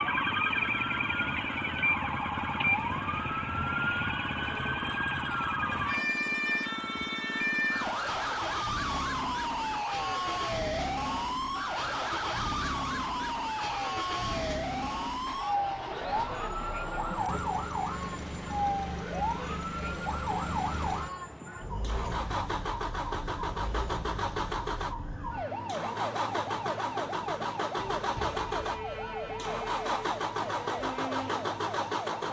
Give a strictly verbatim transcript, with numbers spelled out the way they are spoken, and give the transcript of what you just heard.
(no speech)